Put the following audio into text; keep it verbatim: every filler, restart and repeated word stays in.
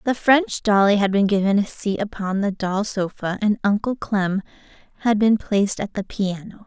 The French dolly had been given a seat upon the doll sofa, and Uncle Clem had been placed at the piano.